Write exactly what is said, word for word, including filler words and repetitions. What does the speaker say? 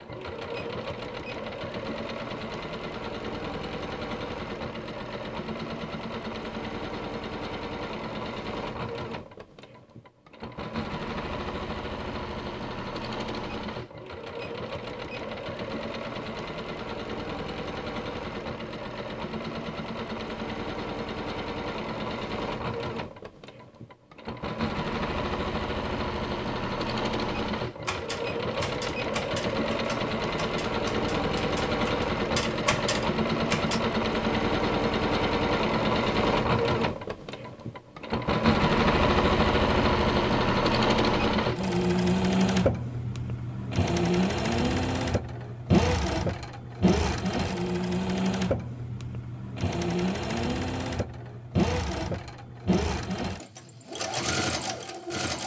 (no speech)